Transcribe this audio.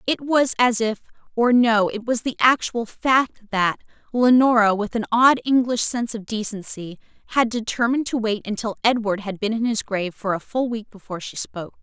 It was as if, or no, it was the actual fact that Leonora, with an odd English sense of decency, had determined to wait until Edward had been in his grave for a full week before she spoke.